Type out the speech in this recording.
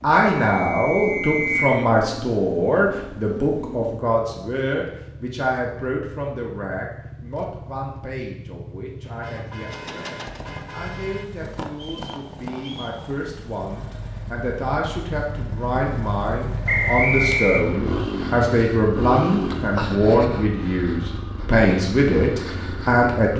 I now took from my store the book of God's Word, which I have brought from the rack, not one page of which I had yet read. I knew that yours would be my first one, and that I should have to write mine on the stone, as they were blunt and worn with use, pains with it, and at